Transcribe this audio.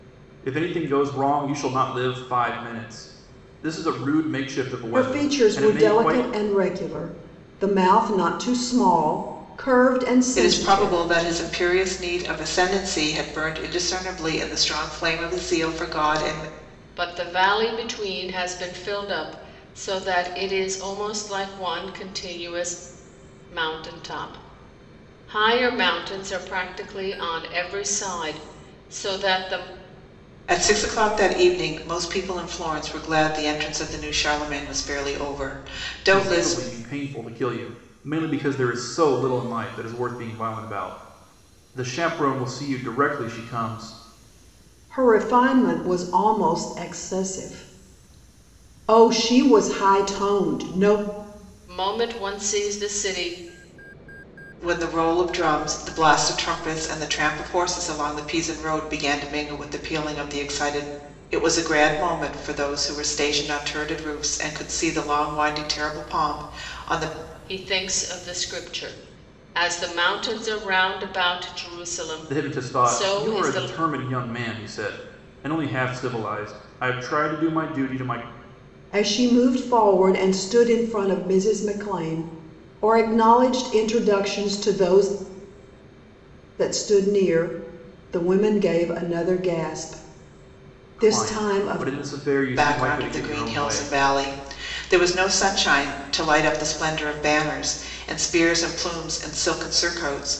If anything goes wrong, you shall not live 5 minutes. This is a rude makeshift of a weapon. Her features were delicate and regular, the mouth not too small, curved and sensitive. It is probable that his imperious need of ascendancy had burned indiscernibly in the strong flame of his zeal for God and... But the valley between has been filled up, so that it is almost like one continuous mountaintop. Higher mountains are practically on every side, so that the... At 6 o'clock that evening, most people in Florence were glad the entrance of the new Charlemagne was fairly over. Doubtless... It would be painful to kill you, mainly because there is so little in life that is worth being violent about. The chaperone will see you directly she comes. Her refinement was almost excessive. Oh, she was high-toned. No... Moment one sees the city. When the roll of drums, the blast of trumpets, and the tramp of horses along the Pisan road began to mingle with the pealing of the excited... It was a grand moment for those who were stationed on turreted roofs and could see the long, winding, terrible pomp on the... He thinks of the scripture. As the mountains are round about Jerusalem... The hypnotist thought, so you are a determined young man, he said, and only half civilized. I have tried to do my duty to my... As she moved forward and stood in front of Mrs. McLean, or acknowledged introductions to those that stood near, the women gave another gasp. This time of background of the green hills and valley. There was no sunshine to light up the splendor of banners and spears and plumes and silken surcoats.